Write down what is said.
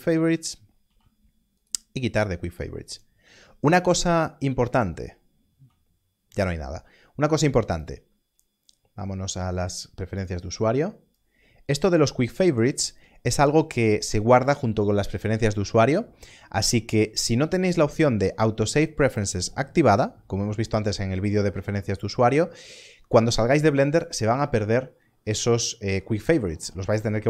favorites y quitar de quick favorites. Una cosa importante. Ya no hay nada. Una cosa importante. Vámonos a las preferencias de usuario. Esto de los quick favorites es algo que se guarda junto con las preferencias de usuario, así que si no tenéis la opción de Autosave Preferences activada, como hemos visto antes en el vídeo de preferencias de usuario, cuando salgáis de Blender se van a perder esos quick favorites. Los vais a tener que